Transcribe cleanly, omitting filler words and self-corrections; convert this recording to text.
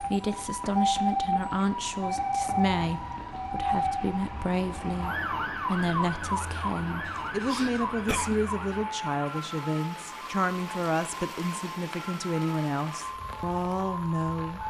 Edith's astonishment and her Aunt Shaw's dismay would have to be met bravely when their letters came. It was made up of a series of little childish events, charming for us but insignificant to anyone else. Oh no.